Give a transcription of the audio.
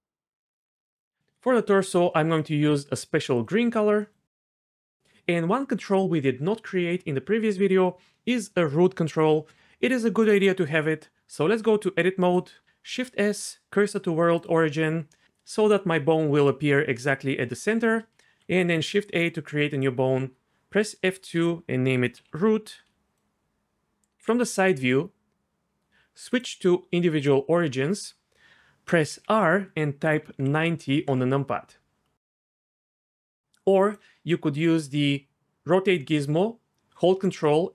For the torso, I'm going to use a special green color. And one control we did not create in the previous video is a root control. It is a good idea to have it. So let's go to edit mode, Shift S, cursor to world origin, so that my bone will appear exactly at the center. And then Shift A to create a new bone. Press F2 and name it root. From the side view, switch to individual origins. Press R and type 90 on the numpad. Or you could use the rotate gizmo, hold Control